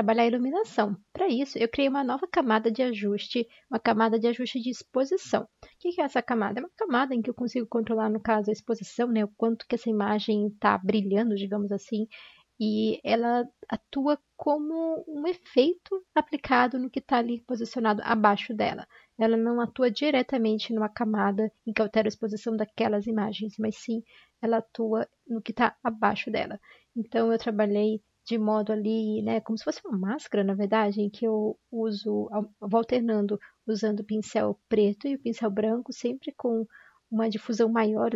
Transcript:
trabalhar a iluminação. Para isso, eu criei uma nova camada de ajuste, uma camada de ajuste de exposição. O que é essa camada? É uma camada em que eu consigo controlar, no caso, a exposição, né? O quanto que essa imagem está brilhando, digamos assim, e ela atua como um efeito aplicado no que está ali posicionado abaixo dela. Ela não atua diretamente numa camada em que altera a exposição daquelas imagens, mas sim ela atua no que está abaixo dela. Então, eu trabalhei de modo ali, né, como se fosse uma máscara, na verdade, em que eu vou alternando, usando o pincel preto e o pincel branco, sempre com uma difusão maior,